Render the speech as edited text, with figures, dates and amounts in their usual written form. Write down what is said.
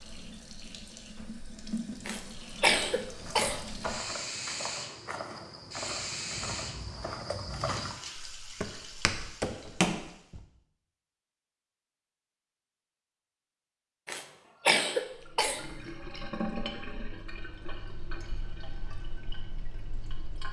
(no speech)